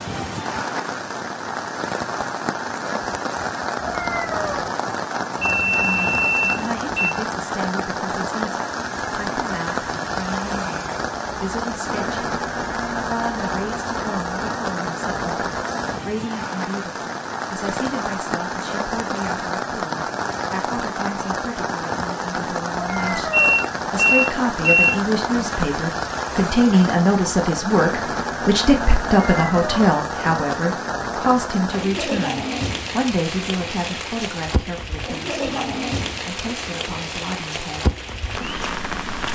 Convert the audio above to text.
Visited sketch, clad in a raised tone with a coloring supplement, radiant and beautiful, as I seated myself as she poured me out her pool, that water glancing perfectly upon the individual illuminations. A stray copy of an English newspaper, containing a notice of his work, which Dick picked up in the hotel, however, caused him to return. One day he drew a tablet photograph carefully from his phone and placed it upon his blotting pad.